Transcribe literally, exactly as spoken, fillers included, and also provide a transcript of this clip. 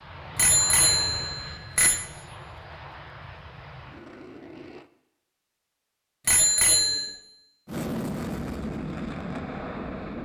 (no speech)